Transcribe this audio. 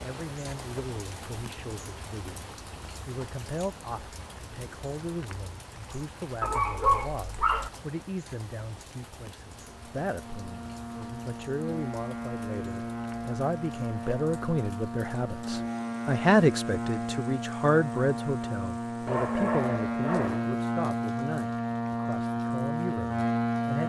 every man literally until he shows his figure. We were compelled often to take hold of the reins and boost the wagons over the logs, or to ease them down steep places. That opinion was materially modified later as I became better acquainted with their habits. I had expected to reach Hardbread's Hotel, where the people in the community would stop overnight, cross the Columbia River, and head